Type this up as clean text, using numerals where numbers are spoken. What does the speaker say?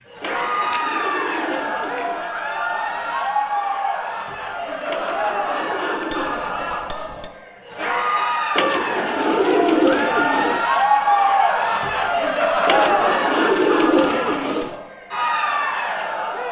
(no speech)